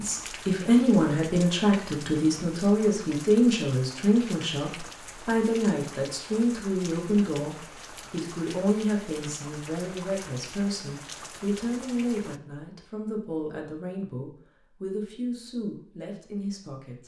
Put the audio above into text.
If anyone had been attracted to this notoriously dangerous drinking shop, by the light that streamed through the open door, it could only have been some very reckless person returning late at night from the ball at the Rainbow with a few sous left in his pocket.